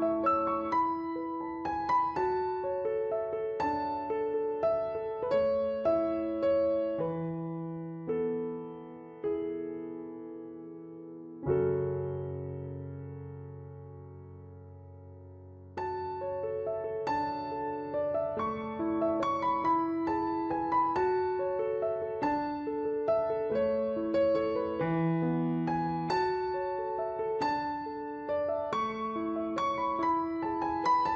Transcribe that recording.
(no speech)